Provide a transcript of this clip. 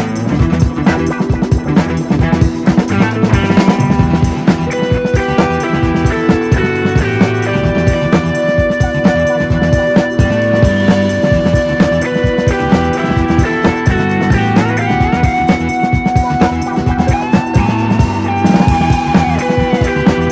(no speech)